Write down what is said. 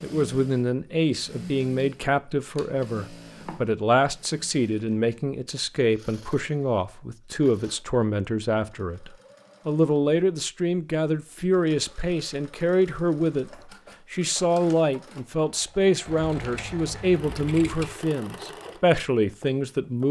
It was within an ace of being made captive forever, but at last succeeded in making its escape and pushing off with 2 of its tormentors after it. A little later the stream gathered furious pace and carried her with it. She saw light and felt space round her. She was able to move her fins, especially things that moved.